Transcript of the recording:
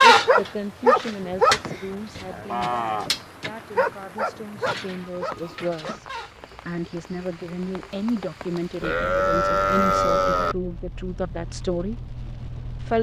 The confusion in Elphick's rooms had been bad. That in Father Stone's chambers was worse. And he's never given you any documented evidence of any sort to prove the truth of that story.